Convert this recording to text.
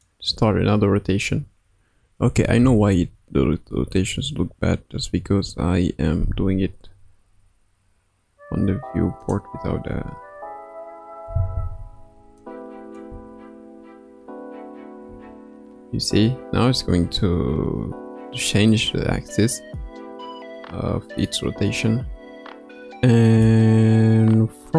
start another rotation. Okay, I know why the rotations look bad. That's because I am doing it on the viewport without you see, now it's going to change the axis of its rotation, and